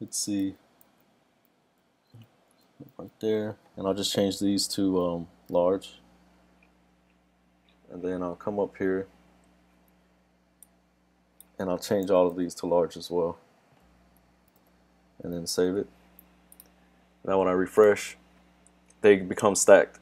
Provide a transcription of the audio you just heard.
let's see, right there, and I'll just change these to large, and then I'll come up here and I'll change all of these to large as well, and then save it. Now when I refresh, they become stacked.